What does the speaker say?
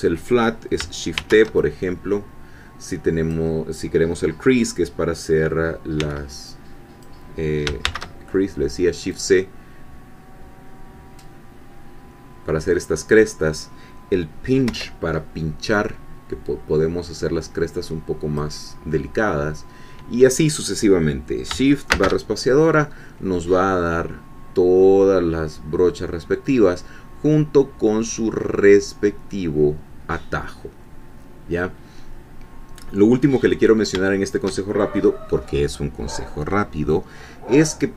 El flat es Shift T, por ejemplo. Si queremos el crease, que es para hacer las crease, le decía Shift C, para hacer estas crestas. El pinch para pinchar, que podemos hacer las crestas un poco más delicadas. Y así sucesivamente. Shift barra espaciadora nos va a dar todas las brochas respectivas junto con su respectivo atajo. ¿Ya? Lo último que le quiero mencionar en este consejo rápido, porque es un consejo rápido, es que